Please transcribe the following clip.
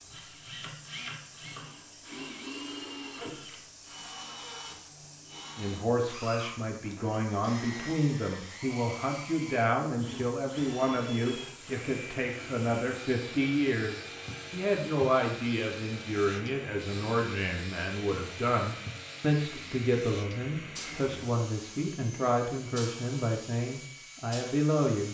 And horseflesh might be going on between them. He will hunt you down and kill every one of you if it takes another 50 years. He had no idea of enduring it as an ordinary man would have done. Managed to get below him, touched one of his feet, and tried to encourage him by saying, "I am below you."